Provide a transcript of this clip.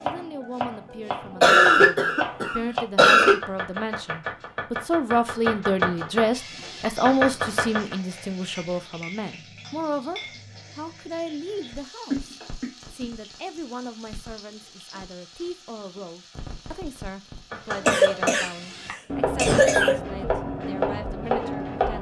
Suddenly a woman appeared from another building, apparently the housekeeper of the mansion, but so roughly and dirtily dressed as almost to seem indistinguishable from a man. Moreover, how could I leave the house, seeing that every one of my servants is either a thief or a rogue? Nothing, sir, replied the waiter, bowing, except that last night they arrived a manager